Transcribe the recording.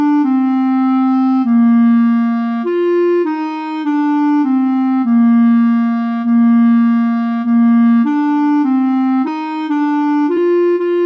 (no speech)